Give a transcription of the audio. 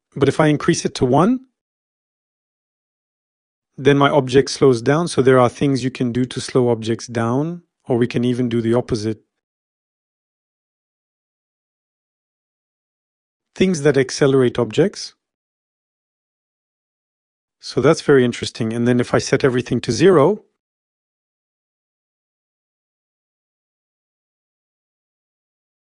But if I increase it to 1, then my object slows down. So there are things you can do to slow objects down, or we can even do the opposite. Things that accelerate objects. So that's very interesting. And then if I set everything to 0,